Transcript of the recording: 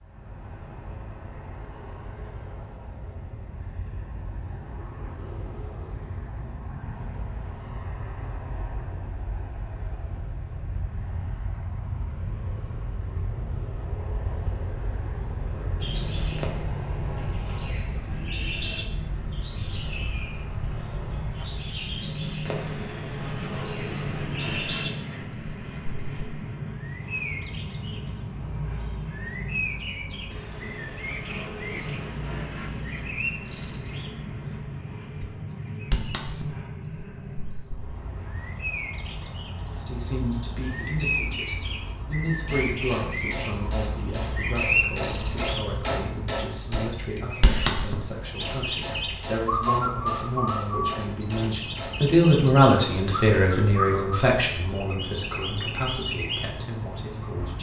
Still seems to be indicated in these brave bloods in some of the epigraphical, historical, religious, military aspects of homosexual passion. There is one other phenomenon which may be mentioned. A deal of morality and fear of venereal infection, more than physical incapacity, kept him what is called